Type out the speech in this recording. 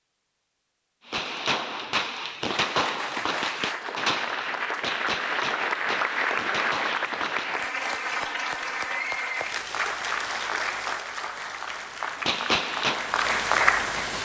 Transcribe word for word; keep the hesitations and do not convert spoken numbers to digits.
(no speech)